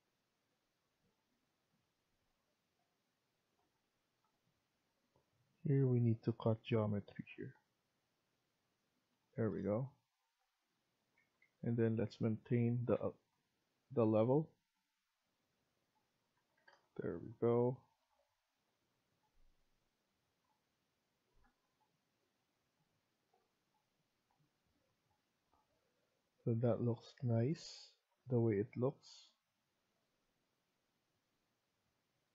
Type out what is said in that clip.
Here we need to cut geometry here. There we go. And then let's maintain the level. There we go. So that looks nice, the way it looks.